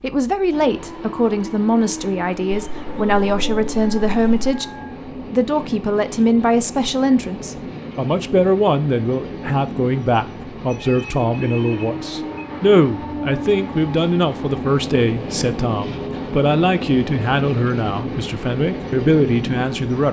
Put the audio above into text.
It was very late, according to the monastery ideas, when Alyosha returned to the hermitage. The doorkeeper let him in by a special entrance. "A much better one than we'll have going back," observed Tom in a low voice. "No, I think we've done enough for the first day," said Tom. "But I'd like you to handle her now, Mr. Fenwick. Your ability to answer the rudder